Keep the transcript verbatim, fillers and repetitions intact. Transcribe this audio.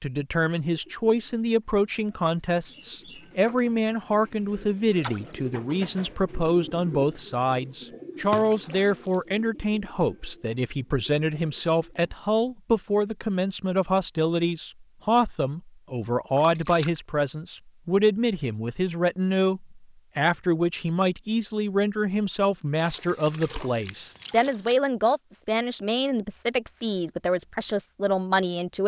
To determine his choice in the approaching contests, every man hearkened with avidity to the reasons proposed on both sides. Charles therefore entertained hopes that if he presented himself at Hull before the commencement of hostilities, Hotham, overawed by his presence, would admit him with his retinue, after which he might easily render himself master of the place. Venezuelan Gulf, the Spanish Main, and the Pacific Seas, but there was precious little money into it.